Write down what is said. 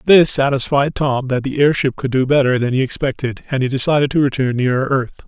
This satisfied Tom that the airship could do better than he expected, and he decided to return nearer Earth.